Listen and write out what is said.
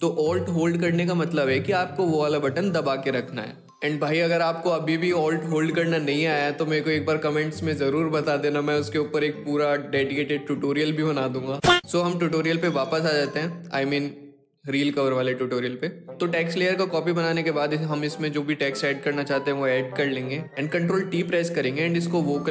तो alt hold करने का मतलब है कि आपको वो वाला बटन दबा के रखना है। एंड भाई अगर आपको अभी भी ऑल्ट होल्ड करना नहीं आया तो मेरे को एक बार कमेंट्स में ज़रूर बता देना, मैं उसके ऊपर एक पूरा डेडिकेटेड ट्यूटोरियल भी बना दूंगा। सो हम ट्यूटोरियल पे वापस आ जाते हैं, आई मीन रील कवर वाले ट्यूटोरियल पे। तो टेक्स्ट लेयर का कॉपी बनाने के बाद हम इसमें जो भी टेक्स्ट ऐड करना चाहते हैं वो ऐड कर लेंगे एंड Ctrl T प्रेस करेंगे एंड इसको वो